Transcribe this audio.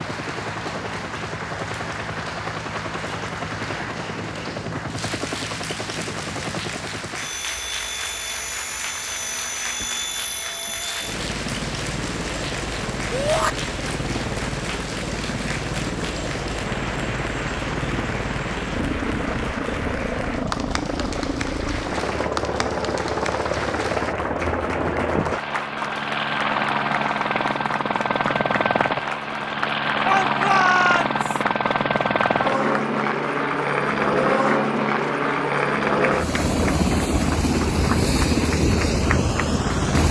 (no speech)